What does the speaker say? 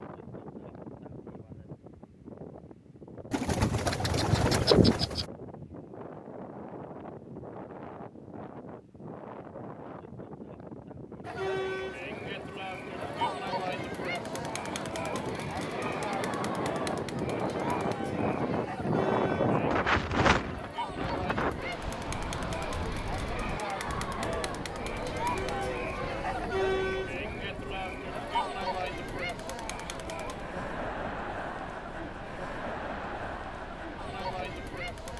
(no speech)